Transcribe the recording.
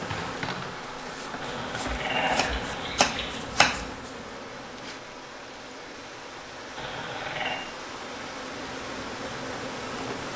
(no speech)